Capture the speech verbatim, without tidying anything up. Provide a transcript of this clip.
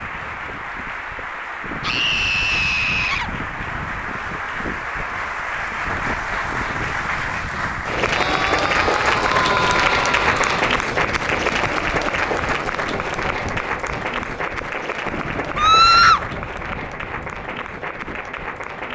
(no speech)